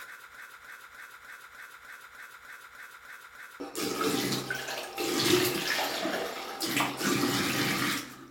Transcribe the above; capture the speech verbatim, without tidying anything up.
(no speech)